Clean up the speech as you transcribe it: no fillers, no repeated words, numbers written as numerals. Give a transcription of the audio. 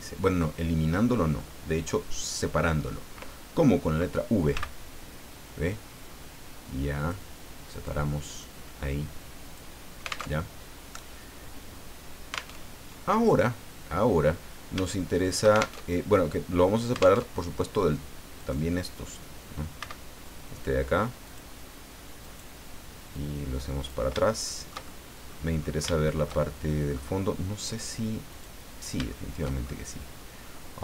Bueno, no, eliminándolo no. De hecho, separándolo. Como con la letra V. ¿Ve? Ya. Separamos ahí. Ya. Ahora nos interesa, bueno, que lo vamos a separar, por supuesto, también estos, ¿no? Este de acá. Y lo hacemos para atrás. Me interesa ver la parte del fondo. No sé si... Sí, definitivamente que sí.